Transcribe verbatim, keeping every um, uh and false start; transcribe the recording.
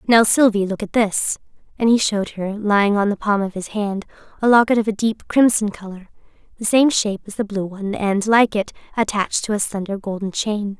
Now, Sylvie, look at this." And he showed her, lying on the palm of his hand, a locket of a deep crimson color, the same shape as the blue one, and, like it, attached to a slender golden chain.